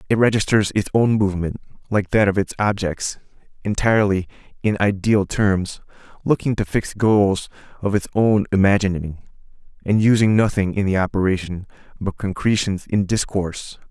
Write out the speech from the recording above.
It registers its own movement, like that of its objects, entirely in ideal terms, looking to fix goals of its own imagining, and using nothing in the operation but concretions in discourse,